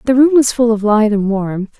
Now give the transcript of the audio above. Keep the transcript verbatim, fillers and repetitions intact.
The room was full of light and warmth,